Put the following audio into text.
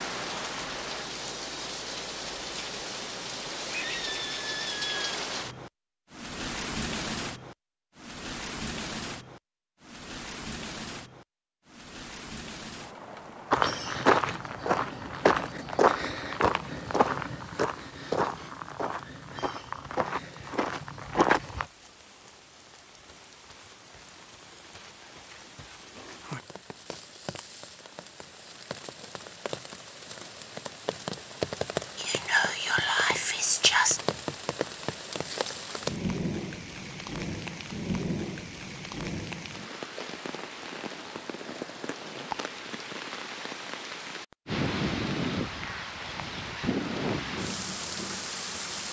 (no speech)